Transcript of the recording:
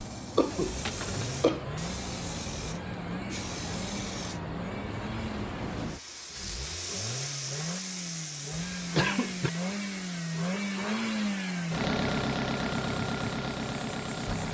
(no speech)